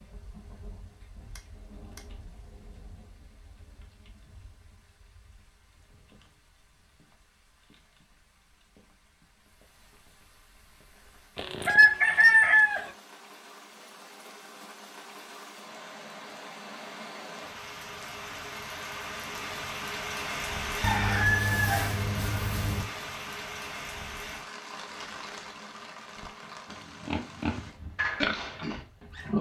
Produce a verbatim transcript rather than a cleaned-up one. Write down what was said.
(no speech)